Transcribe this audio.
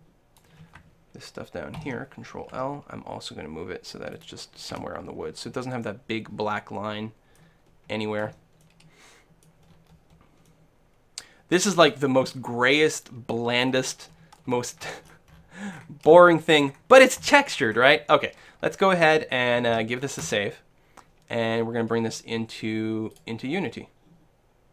this stuff down here, Control L. I'm also going to move it so that it's just somewhere on the wood, so it doesn't have that big black line anywhere. This is like the most grayest, blandest, most boring thing, but it's textured, right? Okay, let's go ahead and give this a save, and we're going to bring this into Unity.